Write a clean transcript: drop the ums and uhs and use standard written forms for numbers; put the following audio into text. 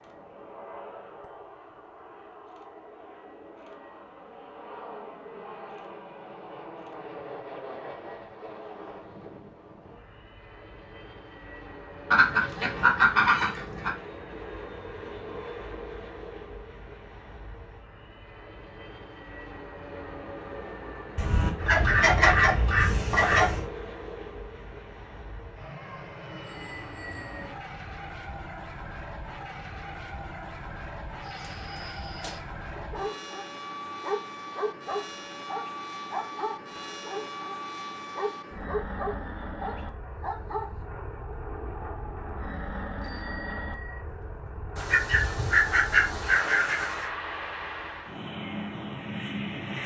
(no speech)